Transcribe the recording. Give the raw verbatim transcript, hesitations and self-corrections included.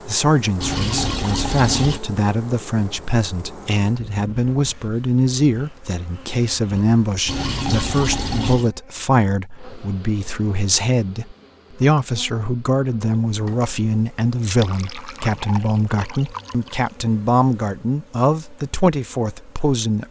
The sergeant's face was fastened to that of the French peasant, and it had been whispered in his ear that in case of an ambush, the first bullet fired would be through his head. The officer who guarded them was a ruffian and a villain, Captain Baumgarten. Captain Baumgarten of the twenty-fourth Posen